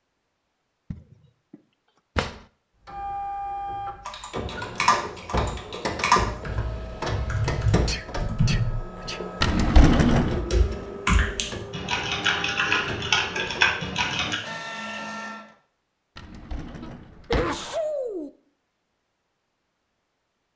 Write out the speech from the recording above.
(no speech)